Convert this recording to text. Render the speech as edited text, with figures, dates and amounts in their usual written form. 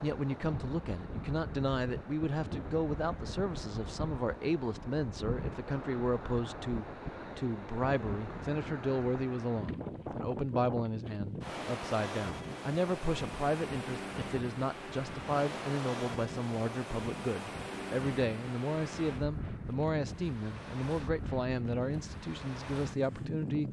Yet when you come to look at it, you cannot deny that we would have to go without the services of some of our ablest men, sir, if the country were opposed to bribery. Senator Dilworthy was alone, an open Bible in his hand, upside down. I never push a private interest if it is not justified and ennobled by some larger public good. Every day, and the more I see of them, the more I esteem them, and the more grateful I am that our institutions give us the opportunity